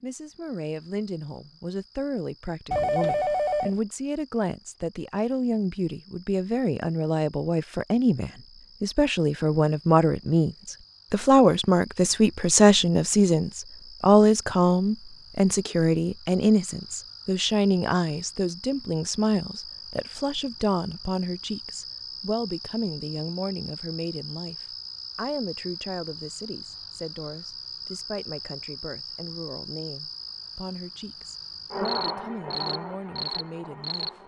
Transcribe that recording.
Mrs. Murray of Lindenholm was a thoroughly practical woman, and would see at a glance that the idle young beauty would be a very unreliable wife for any man, especially for one of moderate means. The flowers mark the sweet procession of seasons. All is calm and security and innocence. Those shining eyes, those dimpling smiles, that flush of dawn upon her cheeks, well becoming the young morning of her maiden life. "I am a true child of the cities," said Doris, "despite my country birth and rural name." Upon her cheeks, well becoming the young morning of her maiden life.